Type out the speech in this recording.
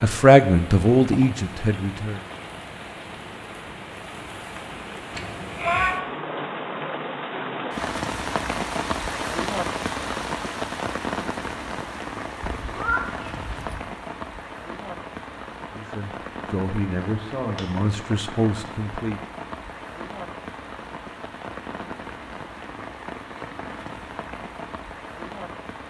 A fragment of old Egypt had returned. Though he never saw the monstrous host complete.